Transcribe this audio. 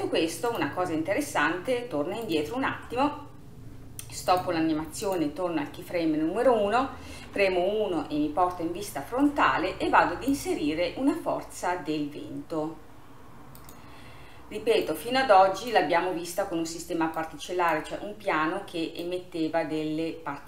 In questo una cosa interessante, torna indietro un attimo, stoppo l'animazione, torno al keyframe numero 1, premo 1 e mi porto in vista frontale e vado ad inserire una forza del vento. Ripeto, fino ad oggi l'abbiamo vista con un sistema particellare, cioè un piano che emetteva delle particelle.